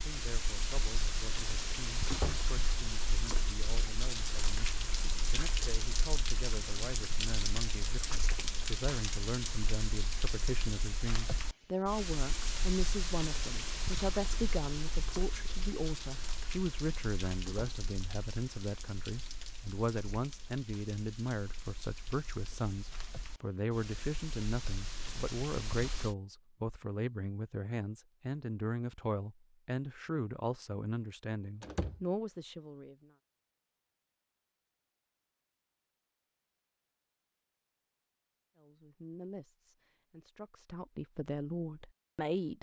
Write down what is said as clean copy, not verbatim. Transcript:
therefore troubled at what he had seen, first seemed to him to be all the more melancholy. The next day he called together the wisest men among the Egyptians, desiring to learn from them the interpretation of his dreams. There are works, and this is one of them, which are best begun with a portrait of the author. He was richer than the rest of the inhabitants of that country, and was at once envied and admired for such virtuous sons, for they were deficient in nothing, but were of great souls, both for laboring with their hands and enduring of toil, and shrewd also in understanding. Nor was the chivalry of none. Within the lists, and struck stoutly for their lord. Maid.